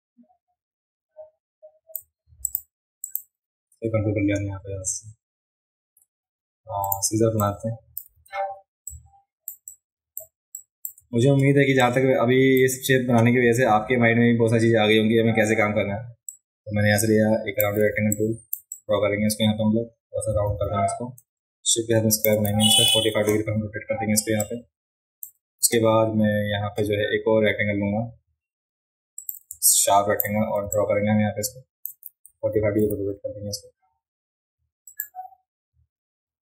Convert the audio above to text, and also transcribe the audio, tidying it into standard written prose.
Control कर लिया यहाँ पे। सीजर बनाते हैं। मुझे उम्मीद है कि जहाँ तक अभी इस शेप बनाने की वजह से आपके माइंड में भी बहुत सारी चीज़ें आ गई होंगी हमें कैसे काम करना है। तो मैंने यहाँ से लिया एक राउंड रेक्टेंगल टूल, ड्रॉ करेंगे इसको। यहाँ पे हम लोग थोड़ा सा राउंड कर देंगे इसको। शेप के साथ में स्क्वायर बनाएंगे इसका 45 डिग्री पर हम रोटेट कर देंगे इसको यहाँ पे। उसके बाद मैं यहाँ पे जो है एक और रेक्टेंगल लूँगा, शार्प रेक्टेंगल, और ड्रॉ करेंगे हम यहाँ पे इसको 45 डिग्री पर रोटेट कर देंगे इसको।